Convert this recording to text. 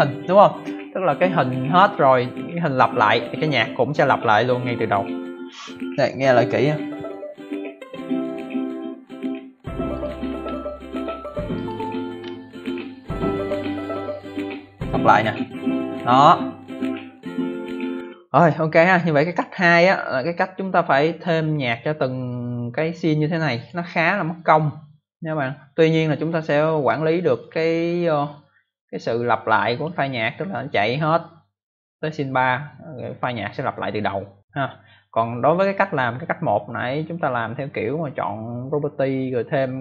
hình, đúng không? Tức là cái hình hết rồi, cái hình lặp lại, cái nhạc cũng sẽ lặp lại luôn ngay từ đầu. Đây, nghe lại kỹ. Lặp lại nè. Đó. Rồi, ok ha. Như vậy cái cách 2 á là cái cách chúng ta phải thêm nhạc cho từng cái scene như thế này, nó khá là mất công nha các bạn. Tuy nhiên là chúng ta sẽ quản lý được cái sự lặp lại của file nhạc, tức là nó chạy hết tới scene 3, file nhạc sẽ lặp lại từ đầu ha. Còn đối với cái cách làm, cái cách 1 nãy chúng ta làm theo kiểu mà chọn property rồi thêm